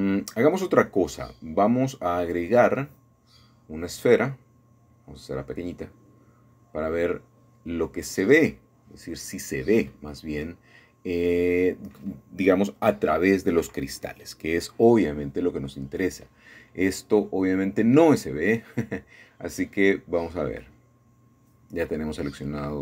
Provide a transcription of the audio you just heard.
Hagamos otra cosa. Vamos a agregar una esfera. Vamos a hacerla pequeñita para ver lo que se ve. Es decir, si se ve más bien, digamos, a través de los cristales, que es obviamente lo que nos interesa. Esto obviamente no se ve, así que vamos a ver. Ya tenemos seleccionado